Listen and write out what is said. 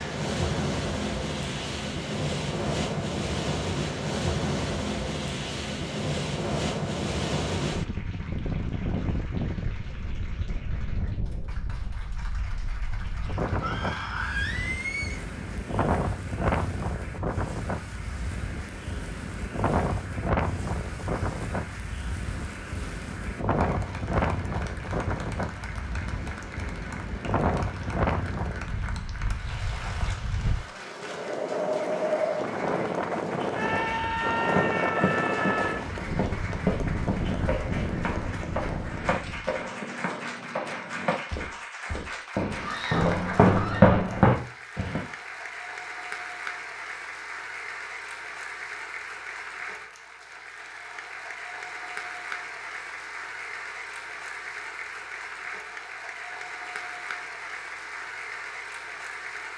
(no speech)